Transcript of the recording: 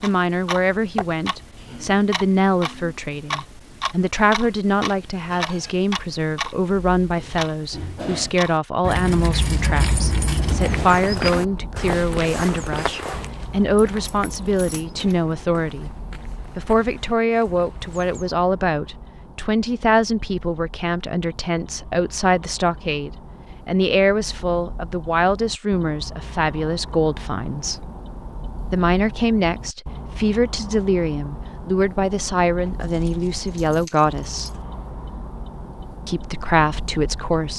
The miner, wherever he went, sounded the knell of fur trading, and the traveller did not like to have his game preserve overrun by fellows who scared off all animals from traps, set fire going to clear away underbrush, and owed responsibility to no authority. Before Victoria awoke to what it was all about, 20,000 people were camped under tents outside the stockade, and the air was full of the wildest rumors of fabulous gold finds. The miner came next, fevered to delirium, lured by the siren of an elusive yellow goddess. Keep the craft to its course.